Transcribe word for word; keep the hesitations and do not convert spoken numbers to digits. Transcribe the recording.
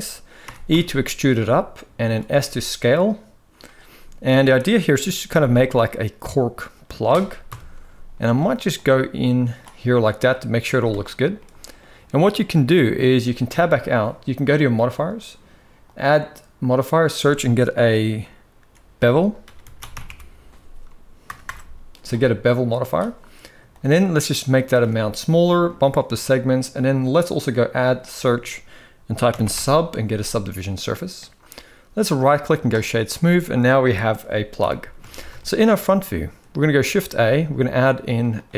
E to extrude it up, and then S to scale. And the idea here is just to kind of make like a cork plug. And I might just go in here like that to make sure it all looks good. And what you can do is you can tab back out, you can go to your modifiers, add modifier, search and get a bevel. So get a bevel modifier. And then let's just make that amount smaller, bump up the segments, and then let's also go add, search, and type in sub and get a subdivision surface. Let's right click and go shade smooth, and now we have a plug. So in our front view, we're gonna go Shift A, we're gonna add in